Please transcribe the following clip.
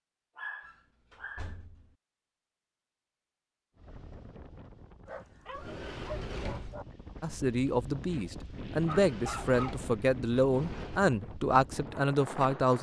City of the beast and begged his friend to forget the loan and to accept another 5,000